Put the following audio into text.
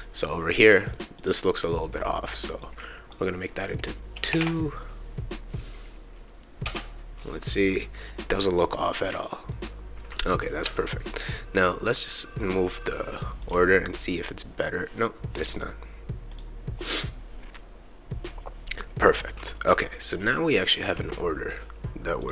So over here, this looks a little bit off. So we're gonna make that into 2. Let's see, it doesn't look off at all. Okay, that's perfect. Now let's just move the order and see if it's better. No, it's not. Perfect. Okay, so now we actually have an order that we're